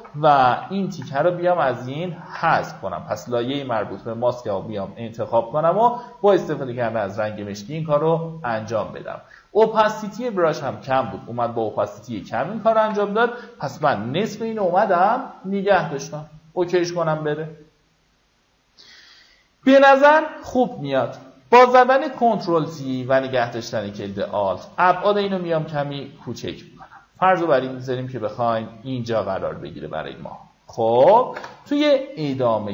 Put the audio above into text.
و این تیکه رو بیام از این حذف کنم. پس لایه مربوط به ماسک رو بیام انتخاب کنم و با استفاده کردن از رنگ مشکی این کار رو انجام بدم. اوپاسیتی براش هم کم بود، اومد با اوپاسیتی کم این کار انجام داد. پس من نصف این اومدم نگه داشتم، اوکیش کنم بره. به نظر خوب میاد. با زدن کنترل تی و نگه داشتن کلید آلت ابعاد اینو میام کمی کوچک میکنم. فرض رو بر این میذاریم که بخوایم اینجا قرار بگیره برای ما. خب توی ادامه